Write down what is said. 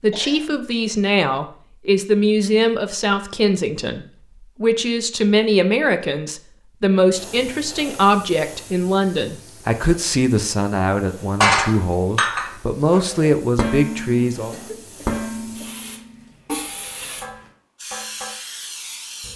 The chief of these now is the Museum of South Kensington, which is, to many Americans, the most interesting object in London. I could see the sun out at 1 or 2 holes, but mostly it was big trees all